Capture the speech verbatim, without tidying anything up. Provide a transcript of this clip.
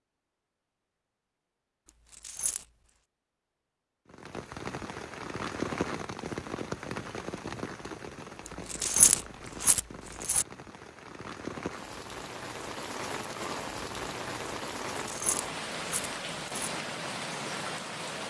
(no speech)